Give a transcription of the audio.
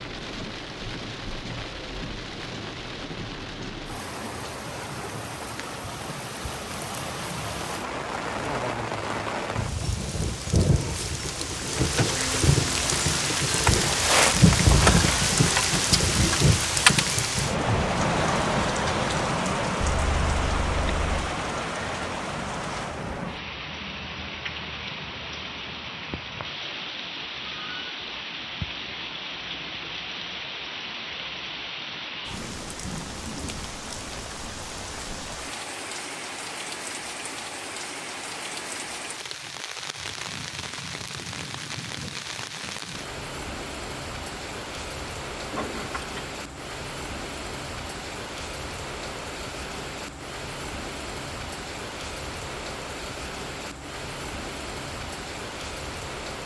(no speech)